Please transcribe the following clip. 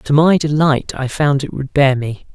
To my delight, I found it would bear me.